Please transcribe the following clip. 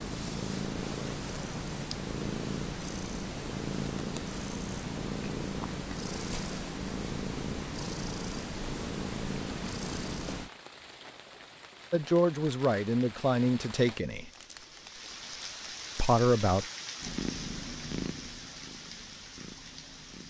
But George was right in declining to take any. Potter about